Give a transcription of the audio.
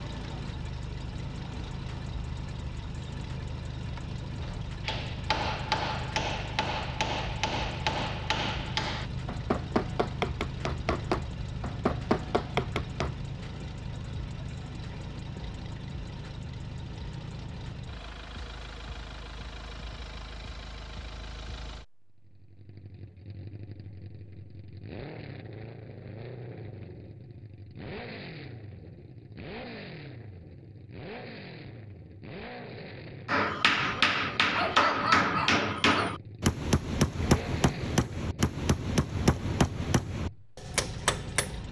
(no speech)